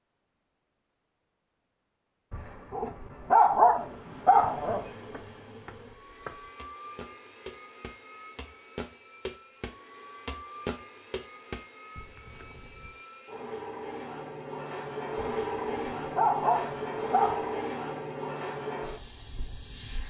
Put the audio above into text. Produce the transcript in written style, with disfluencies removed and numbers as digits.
(no speech)